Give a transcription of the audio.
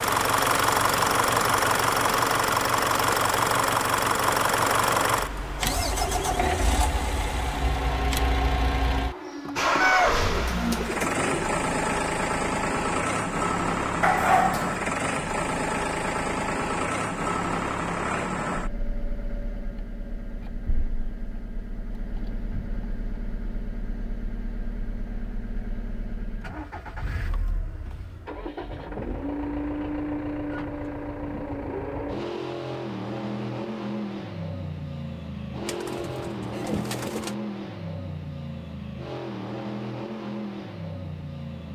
(no speech)